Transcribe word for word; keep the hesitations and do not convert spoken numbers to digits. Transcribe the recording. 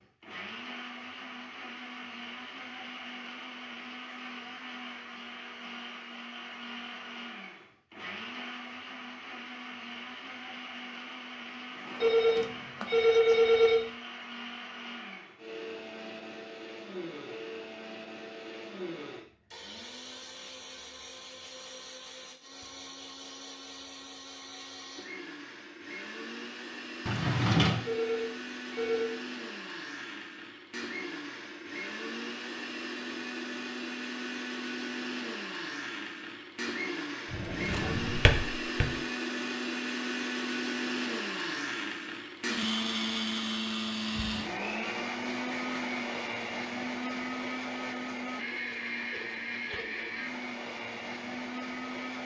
(no speech)